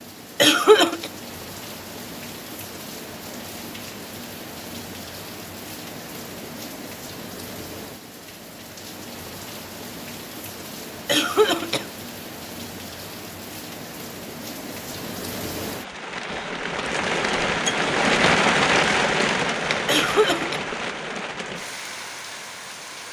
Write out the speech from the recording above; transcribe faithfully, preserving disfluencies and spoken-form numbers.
(no speech)